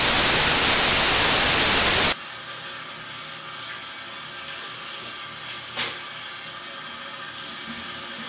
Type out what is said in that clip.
(no speech)